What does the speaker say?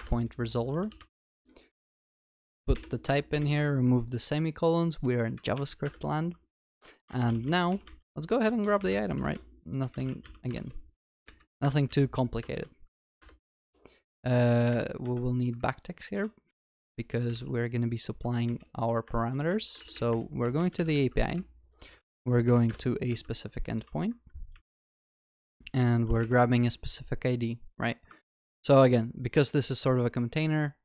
point resolver. Put the type in here, remove the semicolons. We're in JavaScript land. And now let's go ahead and grab the item, right? Nothing too complicated. We will need backticks here because we're going to be supplying our parameters. So we're going to the API, we're going to a specific endpoint, and we're grabbing a specific ID, right? So again, because this is sort of a container,